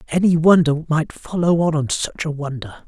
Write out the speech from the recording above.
Any wonder might follow on such a wonder.